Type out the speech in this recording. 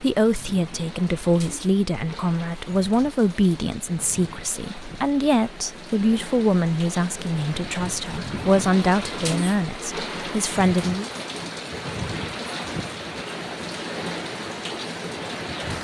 The oath he had taken before his leader and comrade was one of obedience and secrecy, and yet the beautiful woman who was asking him to trust her was undoubtedly in earnest. His friend in